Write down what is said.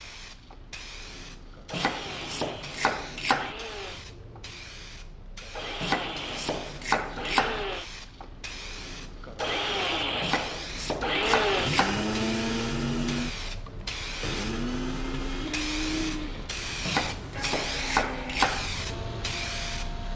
(no speech)